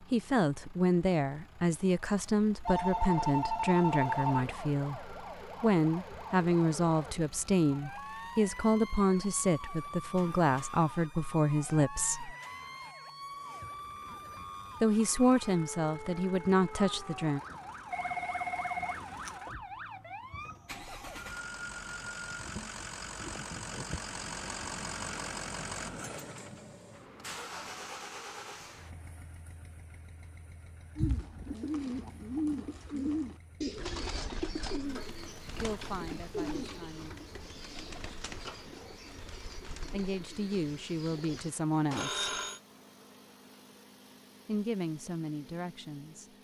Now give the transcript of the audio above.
He felt, when there, as the accustomed but repentant dram-drinker might feel, when, having resolved to abstain, he is called upon to sit with the full glass offered before his lips. Though he swore to himself that he would not touch the dram, you'll find that by this time, engaged to you, she will be to someone else. In giving so many directions,